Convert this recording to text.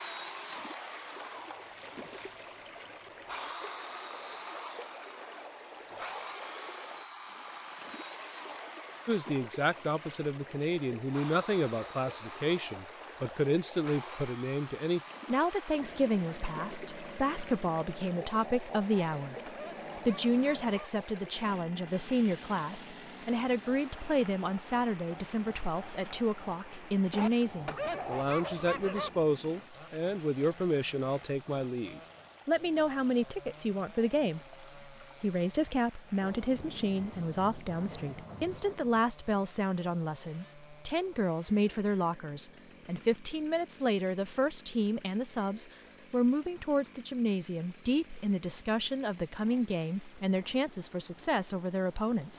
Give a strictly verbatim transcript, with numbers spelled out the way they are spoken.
He was the exact opposite of the Canadian who knew nothing about classification, but could instantly put a name to anything. Now that Thanksgiving was past, basketball became the topic of the hour. The juniors had accepted the challenge of the senior class and had agreed to play them on Saturday, December twelfth at two o'clock in the gymnasium. The lounge is at your disposal, and with your permission, I'll take my leave. Let me know how many tickets you want for the game. He raised his cap, mounted his machine, and was off down the street. Instant the last bell sounded on lessons, ten girls made for their lockers, and fifteen minutes later the first team and the subs were moving towards the gymnasium, deep in the discussion of the coming game and their chances for success over their opponents.